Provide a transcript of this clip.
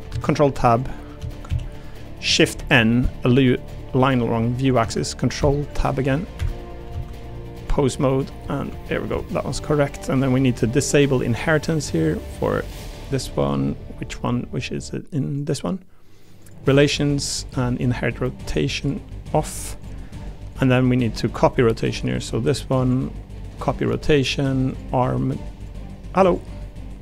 Control-Tab, Shift-N, align along view axis, Control-Tab again, pose mode, and there we go, that was correct. And then we need to disable inheritance here for this one. Which is it in this one? Relations and inherit rotation off. And then we need to copy rotation here. So this one, copy rotation, arm. Hello.